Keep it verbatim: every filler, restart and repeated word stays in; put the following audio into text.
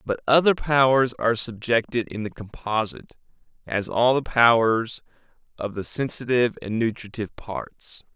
but other powers are subjected in the composite, as all the powers of the sensitive and nutritive parts.